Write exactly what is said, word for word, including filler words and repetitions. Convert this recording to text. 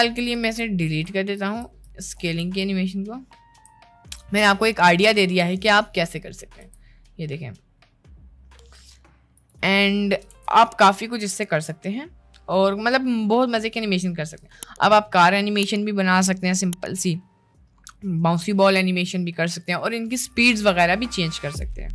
फिलहाल के लिए मैं इसे डिलीट कर देता हूँ स्केलिंग की एनिमेशन को। मैंने आपको एक आइडिया दे दिया है कि आप कैसे कर सकते हैं, ये देखें, एंड आप काफ़ी कुछ इससे कर सकते हैं और मतलब बहुत मज़े की एनिमेशन कर सकते हैं। अब आप कार एनिमेशन भी बना सकते हैं, सिंपल सी बाउंसी बॉल एनिमेशन भी कर सकते हैं और इनकी स्पीड्स वगैरह भी चेंज कर सकते हैं।